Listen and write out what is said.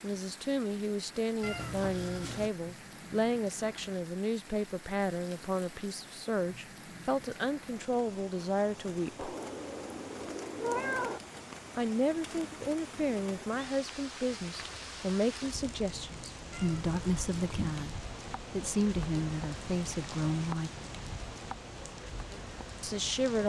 Mrs. Toomey, who was standing at the dining room table, laying a section of a newspaper pattern upon a piece of serge, felt an uncontrollable desire to weep. "I never think of interfering with my husband's business or making suggestions." In the darkness of the cab, it seemed to him that her face had grown white. She shivered